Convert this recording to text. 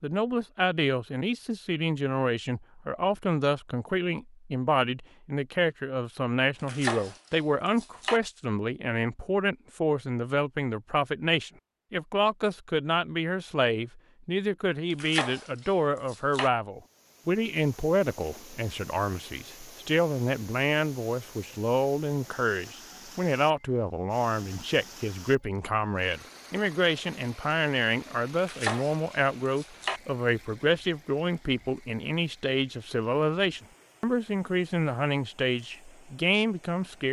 The noblest ideals in each succeeding generation are often thus concretely embodied in the character of some national hero. They were unquestionably an important force in developing the prophet nation. If Glaucus could not be her slave, neither could he be the adorer of her rival. "Witty and poetical," answered Armistice, still in that bland voice which lulled and encouraged, when it ought to have alarmed and checked his gripping comrade. Immigration and pioneering are thus a normal outgrowth of a progressive growing people in any stage of civilization. Numbers increase in the hunting stage, game becomes scarce,